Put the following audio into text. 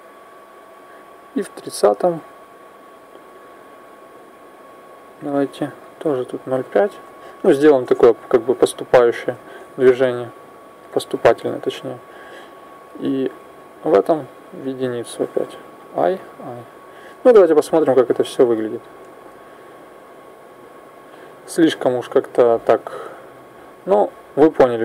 И в 30-м давайте тоже тут 0,5. Ну, сделаем такое как бы поступающее движение, поступательное точнее. И в этом в единицу опять. Ай. Ну, давайте посмотрим, как это все выглядит. Слишком уж как-то так. Ну, вы поняли.